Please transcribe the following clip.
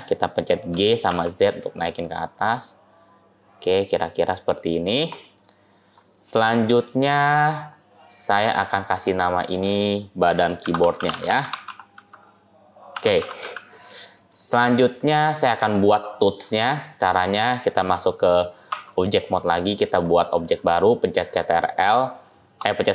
Kita pencet G sama Z untuk naikin ke atas. Oke, kira-kira seperti ini. Selanjutnya saya akan kasih nama ini badan keyboardnya ya. Oke. Selanjutnya saya akan buat tools-nya. Caranya kita masuk ke object mode lagi, kita buat objek baru, pencet CTRL, pencet